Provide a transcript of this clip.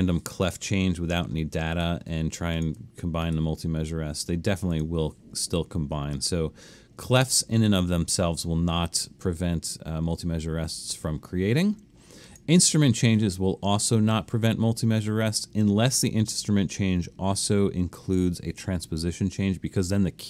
random clef change without any data and try and combine the multi-measure S, they definitely will still combine. So clefs in and of themselves will not prevent multi-measure rests from creating. Instrument changes will also not prevent multi-measure rest unless the instrument change also includes a transposition change, because then the